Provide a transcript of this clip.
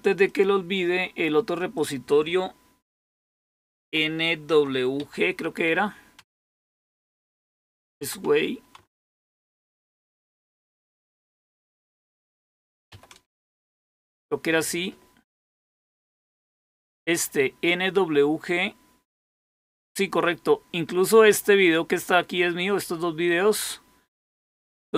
Antes de que lo olvide, el otro repositorio NWG creo que era Sway. Creo que era así. NWG. Sí, correcto. Incluso este video que está aquí es mío. Estos dos videos